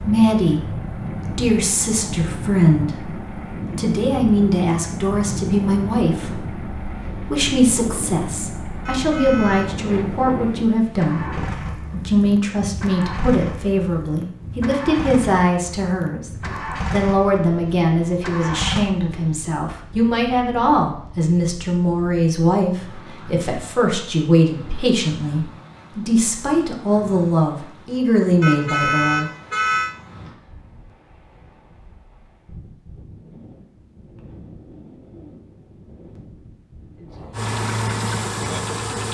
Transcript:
Maddie, dear sister friend, today I mean to ask Doris to be my wife. Wish me success. I shall be obliged to report what you have done, but you may trust me to put it favorably. He lifted his eyes to hers, then lowered them again as if he was ashamed of himself. You might have it all as Mr. Moray's wife, if at first you waited patiently, despite all the love eagerly made by Earl.